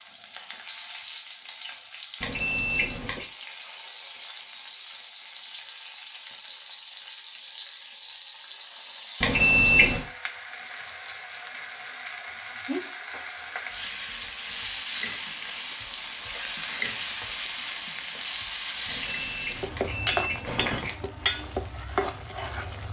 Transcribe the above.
(no speech)